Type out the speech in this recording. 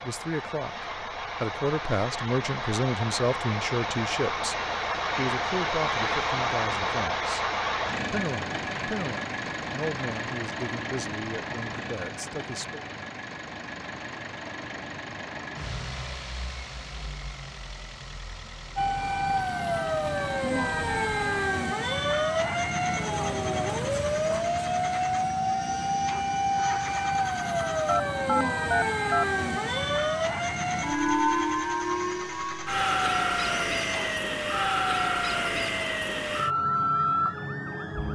It was 3 o'clock. At a quarter past, a merchant presented himself to insure 2 ships. He was a clear profit of 15,000 francs. Bring along, bring along. An old man who was digging busily at one of the beds stuck his spade.